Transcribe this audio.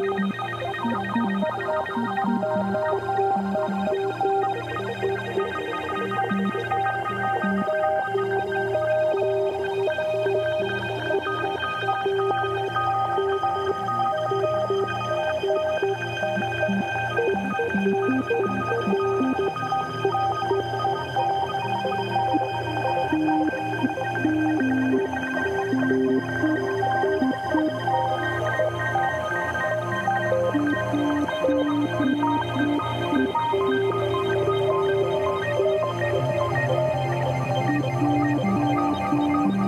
(no speech)